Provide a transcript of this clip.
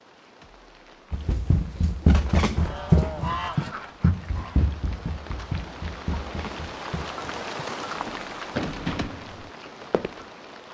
(no speech)